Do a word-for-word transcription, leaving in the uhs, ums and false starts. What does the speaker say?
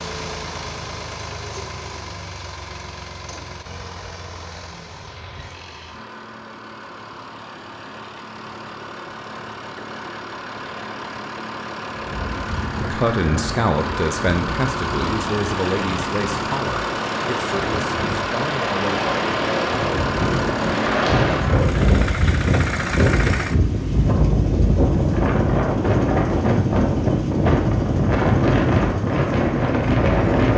Cut and scalloped as fantastically as those of a lady's lace collar. Its surface is done